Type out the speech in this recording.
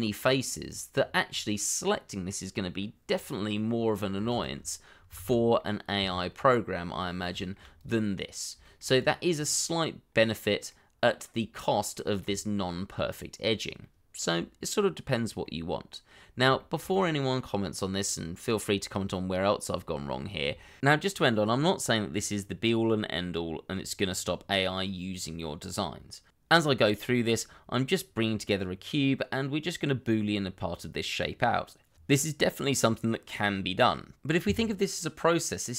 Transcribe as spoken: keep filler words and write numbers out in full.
faces, that actually selecting this is going to be definitely more of an annoyance for an A I program, I imagine, than this. So that is a slight benefit at the cost of this non-perfect edging. So it sort of depends what you want. Now, before anyone comments on this, and feel free to comment on where else I've gone wrong here. Now, just to end on, I'm not saying that this is the be-all and end-all and it's going to stop A I using your designs. As I go through this, I'm just bringing together a cube and we're just going to boolean a part of this shape out. This is definitely something that can be done. But if we think of this as a process, this